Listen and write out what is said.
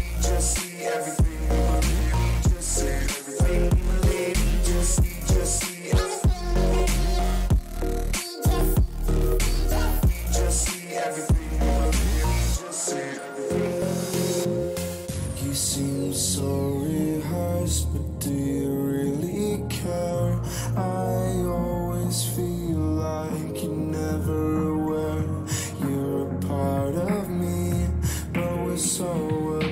Just see everything we believe. Just see everything we believe. Just see everything we believe. Just see everything we believe. Just see everything. You seem so rehearsed, but do you really care? I always feel like you're never aware. You're a part of me, but we're so